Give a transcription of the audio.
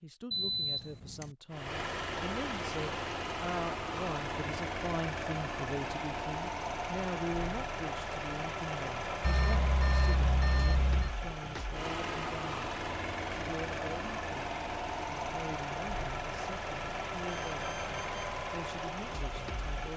He stood looking at her for some time, and then he said, "Wife, it is a fine thing for thee to be king. Now we will not wish to do anything more." His wife was sitting on an empty throne of gold and diamonds. She wore a golden crown, and carried in one hand a sceptre of pure gold, for she did not wish to take all